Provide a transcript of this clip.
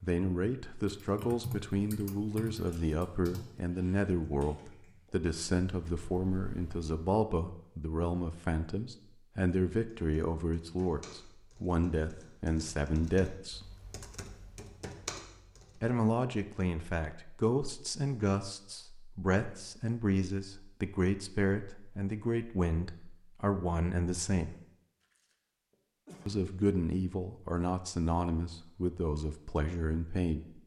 They narrate the struggles between the rulers of the upper and the netherworld, the descent of the former into Xibalba, the realm of phantoms, and their victory over its lords, 1 death and 7 deaths. Etymologically, in fact, ghosts and gusts, breaths and breezes, the Great Spirit and the Great Wind are one and the same. Those of good and evil are not synonymous with those of pleasure and pain.